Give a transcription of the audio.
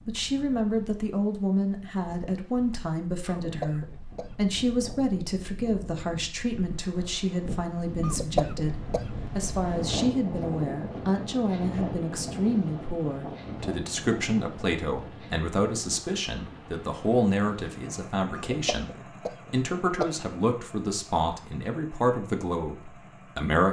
But she remembered that the old woman had at one time befriended her, and she was ready to forgive the harsh treatment to which she had finally been subjected. As far as she had been aware, Aunt Joanna had been extremely poor. To the description of Plato, and without a suspicion that the whole narrative is a fabrication, interpreters have looked for the spot in every part of the globe, America,